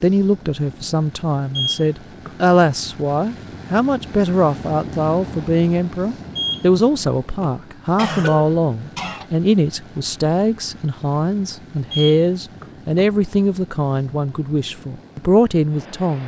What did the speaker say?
Then he looked at her for some time, and said, "Alas, wife, how much better off art thou for being emperor?" There was also a park, half a mile long, and in it were stags and hinds and hares and everything of the kind one could wish for, brought in with tongs.